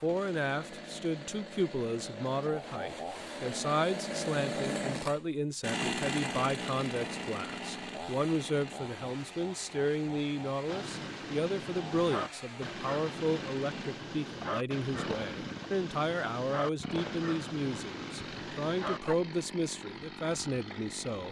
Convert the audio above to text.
Fore and aft stood 2 cupolas of moderate height, their sides slanting and partly inset with heavy biconvex glass, one reserved for the helmsman steering the Nautilus, the other for the brilliance of the powerful electric beacon lighting his way. For an entire hour I was deep in these musings, trying to probe this mystery that fascinated me so.